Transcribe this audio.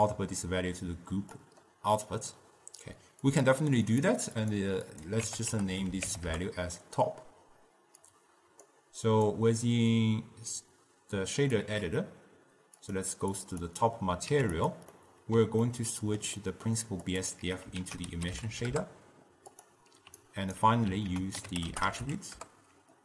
output this value to the group output. Okay, we can definitely do that, and let's just name this value as top. So within the shader editor, so let's go to the top material. We're going to switch the principal BSDF into the emission shader, and finally use the attributes